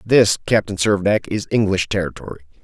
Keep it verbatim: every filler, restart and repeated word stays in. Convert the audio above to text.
This, Captain Servadac, is English territory.